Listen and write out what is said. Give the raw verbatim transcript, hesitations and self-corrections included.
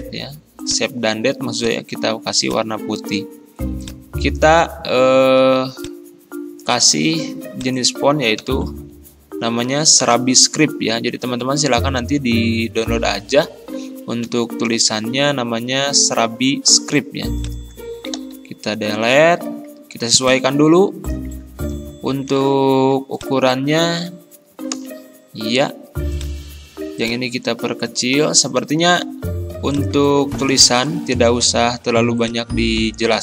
ya. Save dan date maksudnya kita kasih warna putih. Kita eh, kasih jenis font yaitu namanya Serabi Script ya. Jadi teman-teman silakan nanti di download aja untuk tulisannya, namanya Serabi Script ya. Kita delete, kita sesuaikan dulu untuk ukurannya ya. Yang ini kita perkecil. Sepertinya untuk tulisan tidak usah terlalu banyak dijelaskan.